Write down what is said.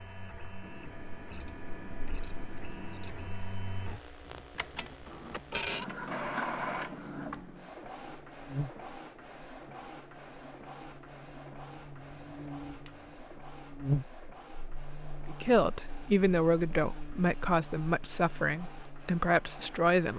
Killed, even though Rogadrome might cause them much suffering and perhaps destroy them